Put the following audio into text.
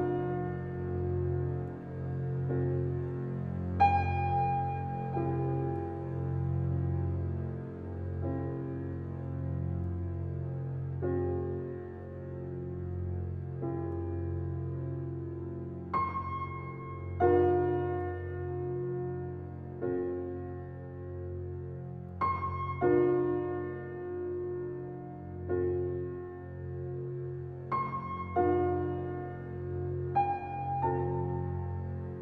(no speech)